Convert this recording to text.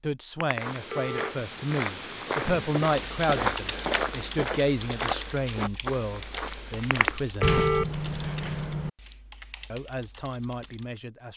stood swaying, afraid at first to move. The purple night crowded them. They stood gazing at the strange world, their new prison. As time might be measured